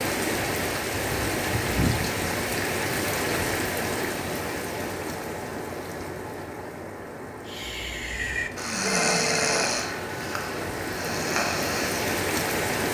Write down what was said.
(no speech)